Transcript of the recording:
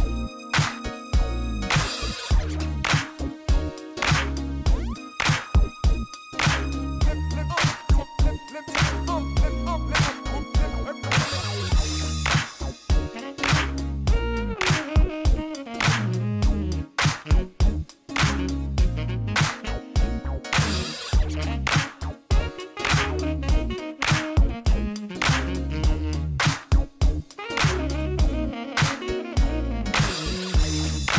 (no speech)